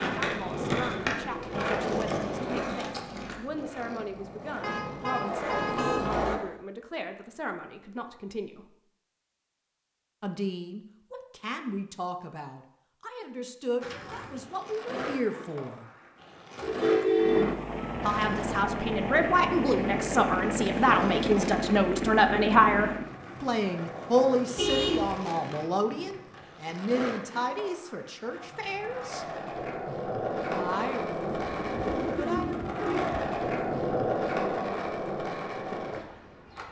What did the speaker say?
Camelot surrounded the chapel in which the wedding was to take place, and when the ceremony was begun, Robin stepped into the room and declared that the ceremony could not continue. Undine, what can we talk about? I understood that was what we were here for. I'll have this house painted red, white, and blue next summer and see if that'll make his Dutch nose turn up any higher. Playing Holy City on the melodeon and knitting tidies for church fairs?